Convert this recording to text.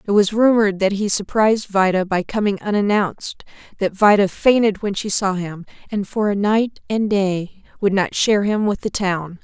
It was rumored that he surprised Vida by coming unannounced, that Vida fainted when she saw him, and for a night and day would not share him with the town.